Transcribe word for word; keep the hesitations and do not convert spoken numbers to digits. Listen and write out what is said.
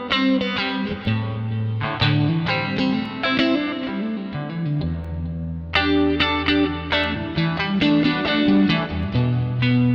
(no speech)